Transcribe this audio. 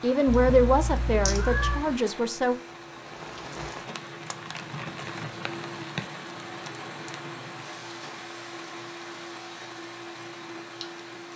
Even where there was a ferry, the charges were so